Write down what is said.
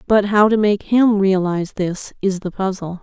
But how to make him realize this is the puzzle.